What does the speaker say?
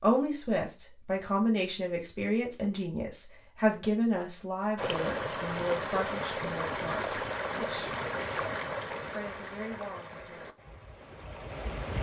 Only Swift, by combination of experience and genius, has given us live bullets in Lloyd's Brackish and Lloyd's Mark, which right at the very walls of